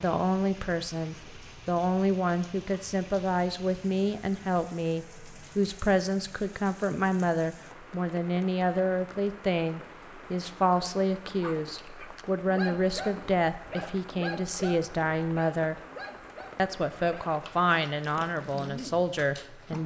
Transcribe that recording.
the only person, the only one who could sympathize with me and help me, whose presence could comfort my mother more than any other earthly thing, is falsely accused, would run the risk of death if he came to see his dying mother. That's what folk call fine and honorable in a soldier, and